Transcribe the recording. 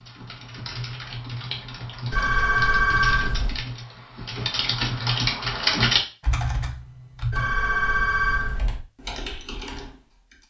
(no speech)